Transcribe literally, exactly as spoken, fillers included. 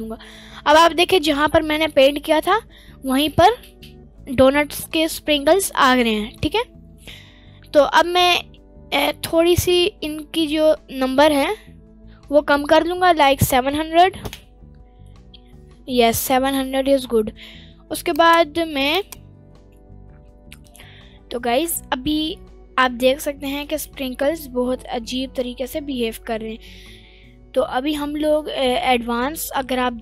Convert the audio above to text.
अब आप देखिए जहाँ पर मैंने पेंट किया था वहीं पर डोनट्स के स्प्रिंकल्स आ गए हैं। ठीक है, तो अब मैं थोड़ी सी इनकी जो नंबर है वो कम कर लूँगा, like seven hundred. Yes, seven hundred is good. उसके बाद मैं तो गाइज़ अभी आप देख सकते हैं कि स्प्रिंकल्स बहुत अजीब तरीके से बिहेव कर रहे हैं। तो अभी हम लोग एडवांस अगर आप